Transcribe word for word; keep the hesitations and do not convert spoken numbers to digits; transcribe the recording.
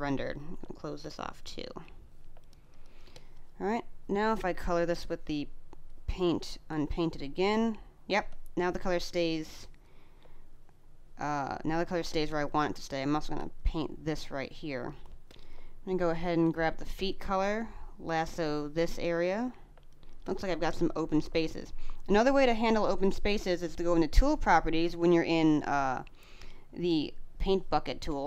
rendered. I'm going to close this off too. Alright, now if I color this with the paint unpainted again, yep, now the color stays uh, now the color stays where I want it to stay. I'm also going to paint this right here. I'm going to go ahead and grab the feet color, lasso this area. Looks like I've got some open spaces. Another way to handle open spaces is to go into tool properties when you're in uh, the paint bucket tool.